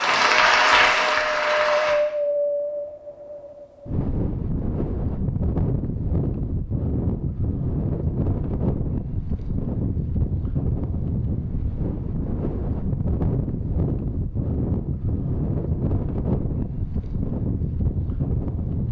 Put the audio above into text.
(no speech)